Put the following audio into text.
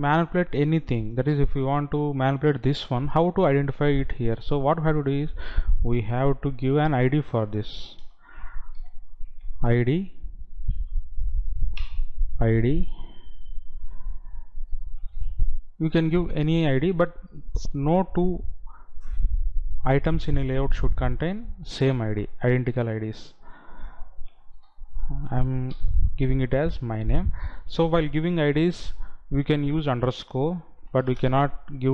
manipulate anything, that is if we want to manipulate this one, how to identify it here? So what we have to do is we have to give an ID for this. ID you can give any ID, but no two items in a layout should contain same ID, identical IDs. I'm giving it as my name. So while giving IDs we can use underscore, but we cannot give